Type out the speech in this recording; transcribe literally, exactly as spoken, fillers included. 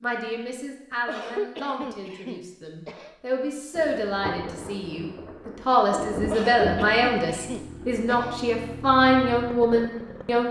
My dear Missus Allen longed to introduce them. They will be so delighted to see you. The tallest is Isabella, my eldest. Is not she a fine young woman? Young